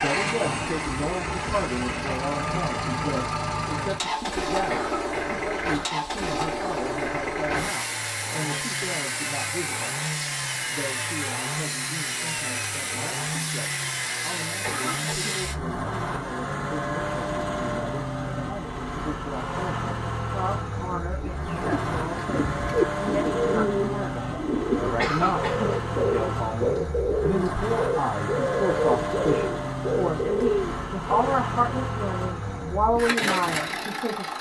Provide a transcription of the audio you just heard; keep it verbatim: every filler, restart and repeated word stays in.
Gotta guess, because there's always the part in it for a long time. She's got, she's got to keep it down. You can see her father had had a bad house. And the two parents did not visit her. Though she and her cousin Jean sometimes spent the night in each other. Automatically, she was able to Bob Connor is I reckon not. They'll call me. Missus Four Eyes is full of suspicion. Of course, indeed, with all our heartless women wallowing in mire, she takes